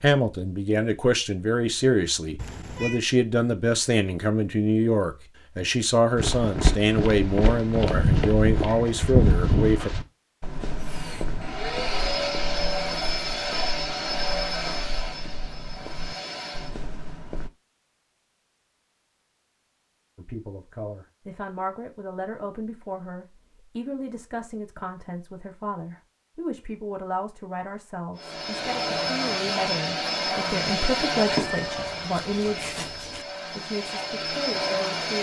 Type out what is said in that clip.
Hamilton began to question very seriously whether she had done the best thing in coming to New York, as she saw her son staying away more and more and growing always further away from her. People of color. They found Margaret with a letter open before her, eagerly discussing its contents with her father. We wish people would allow us to write ourselves instead of continually meddling with their imperfect legislation of our inward speech, which makes us victorious over